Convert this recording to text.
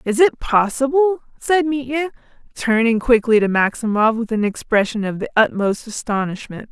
"Is it possible?" said Mitya, turning quickly to Maximov with an expression of the utmost astonishment.